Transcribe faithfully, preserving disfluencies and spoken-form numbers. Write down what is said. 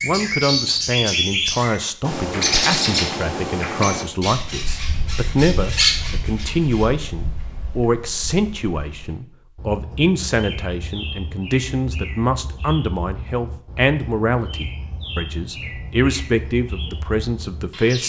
One could understand an entire stoppage of passenger traffic in a crisis like this, but never a continuation or accentuation of insanitation and conditions that must undermine health and morality, irrespective of the presence of the fair